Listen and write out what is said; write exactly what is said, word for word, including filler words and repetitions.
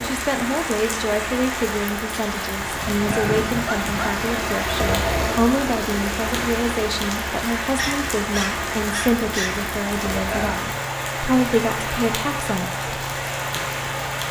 She spent whole days joyfully figuring percentages and was awakened from her happy absorption only by the unpleasant realization that her husband was not in sympathy with her ideas at all. How had they got to pay a tax on it?